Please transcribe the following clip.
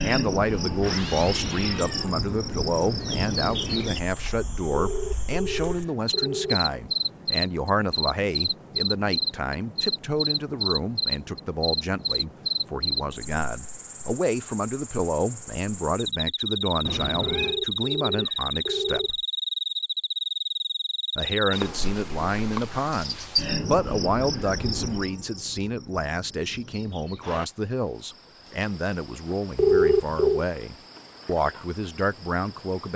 and the light of the golden ball streamed up from under the pillow and out through the half-shut door and shone in the western sky. And Yoharneth Lahai, in the night time, tiptoed into the room and took the ball gently, for he was a god, away from under the pillow and brought it back to the Dawnchild to gleam on an onyx step. A heron had seen it lying in a pond, but a wild duck in some reeds had seen it last as she came home across the hills, and then it was rolling very far away. Walked with his dark brown cloak